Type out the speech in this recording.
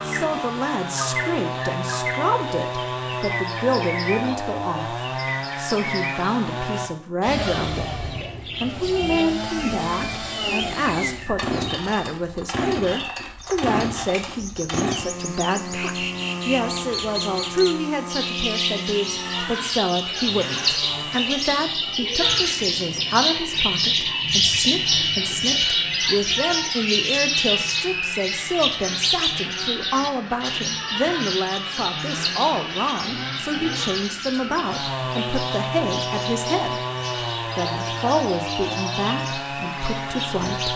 So the lad scraped and scrubbed it, but the building wouldn't go off. So he bound a piece of rag round it, and when the man came back and asked what was the matter with his finger, the lad said he'd given it such a bad cut. Yes, it was all true he had such a pair, said Boots, but sell it he wouldn't. And with that he took the scissors out of his pocket and snipped with them in the air till strips of silk and satin flew all about him. Then the lad thought this all wrong, so he changed them about and put the hay at his head. Then the foe was beaten back and put to flight.